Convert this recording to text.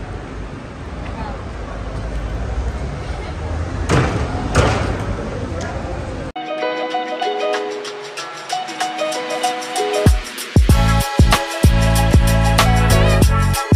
(no speech)